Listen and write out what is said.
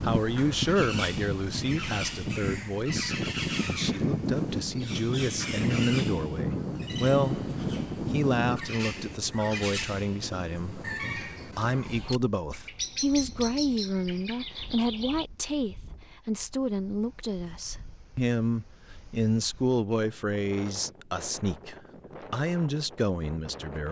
"How are you sure, my dear Lucy?" asked a third voice, and she looked up to see Juliet standing in the doorway. "Well," he laughed and looked at the small boy trotting beside him, "I'm equal to both." He was grey, you remember, and had white teeth, and stood and looked at us. "Him, in schoolboy phrase, a sneak. I am just going, Mr. Birrell.